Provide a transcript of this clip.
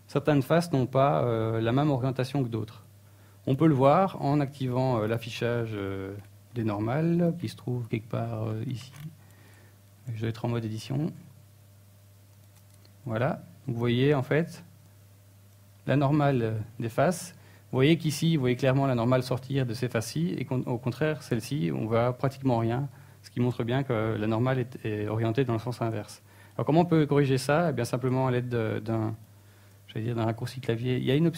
Certaines faces n'ont pas la même orientation que d'autres. On peut le voir en activant l'affichage des normales, qui se trouve quelque part ici. Je vais être en mode édition. Voilà. Donc vous voyez en fait la normale des faces. Vous voyez qu'ici, vous voyez clairement la normale sortir de ces faces-ci, et au contraire, celle-ci, on voit pratiquement rien, ce qui montre bien que la normale est orientée dans le sens inverse. Alors comment on peut corriger ça? Eh bien simplement à l'aide d'un raccourci clavier. Il y a une option